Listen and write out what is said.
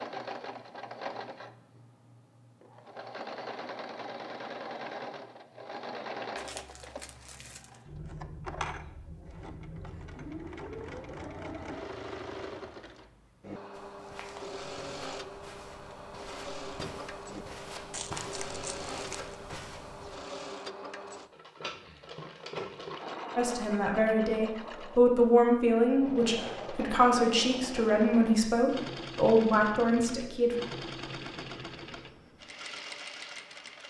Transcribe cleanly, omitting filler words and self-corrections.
To him that very day, but with the warm feeling which could cause her cheeks to redden when he spoke, the old blackthorn stick he had